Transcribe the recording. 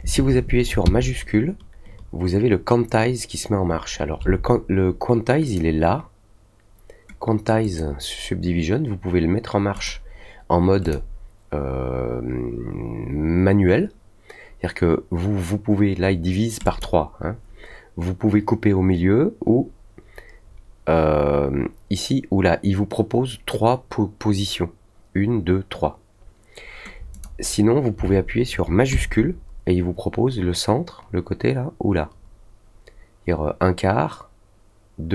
Si vous appuyez sur majuscule, vous avez le quantize qui se met en marche. Alors le quantize, il est là. Quantize subdivision, vous pouvez le mettre en marche en mode manuel. C'est-à-dire que vous pouvez, là il divise par 3. Hein. Vous pouvez couper au milieu ou ici ou là. Il vous propose 3 positions. 1, 2, 3. Sinon, vous pouvez appuyer sur majuscule et il vous propose le centre, le côté là ou là. C'est-à-dire 1/4.